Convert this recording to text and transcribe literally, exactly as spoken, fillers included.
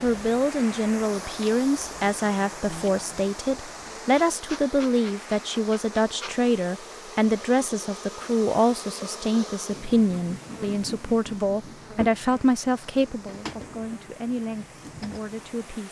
Her build and general appearance, as I have before stated, led us to the belief that she was a Dutch trader, and the dresses of the crew also sustained this opinion. Insupportable, and I felt myself capable of going to any length in order to appease